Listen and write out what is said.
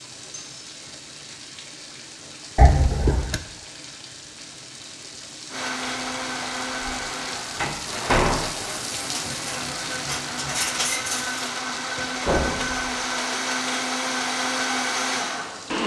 (no speech)